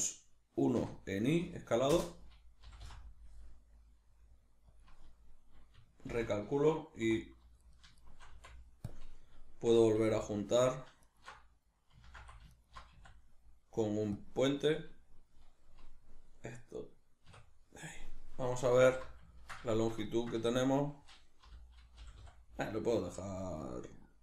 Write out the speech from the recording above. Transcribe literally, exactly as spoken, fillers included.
uno en i escalado, recalculo y puedo volver a juntar con un puente esto. Vamos a ver la longitud que tenemos. Eh, lo puedo dejar